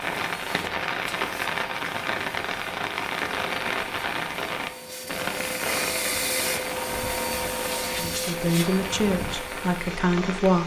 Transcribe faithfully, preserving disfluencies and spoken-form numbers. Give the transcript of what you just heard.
Burned in the church like a kind of wine.